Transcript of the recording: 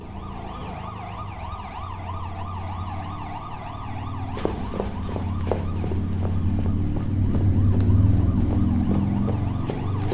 (no speech)